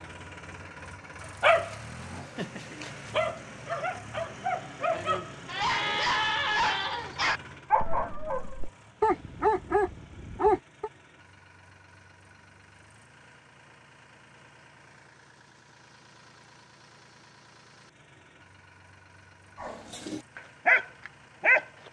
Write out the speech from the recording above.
(no speech)